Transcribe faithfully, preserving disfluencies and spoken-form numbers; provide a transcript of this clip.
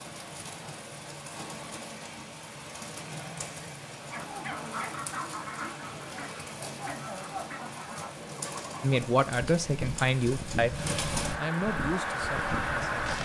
I mean, what address I can find you? I I'm not used to something.